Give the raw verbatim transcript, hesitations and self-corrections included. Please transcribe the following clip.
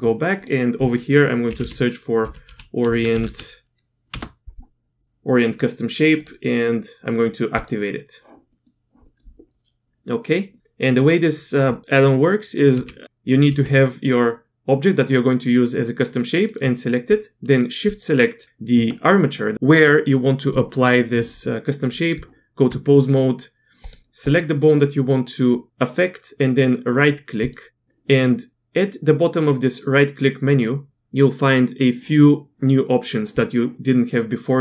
go back, and over here I'm going to search for orient, orient custom shape, and I'm going to activate it. Okay, and the way this uh, add-on works is you need to have your object that you're going to use as a custom shape and select it, then shift select the armature where you want to apply this uh, custom shape, go to pose mode, select the bone that you want to affect, and then right click. And at the bottom of this right click menu, you'll find a few new options that you didn't have before.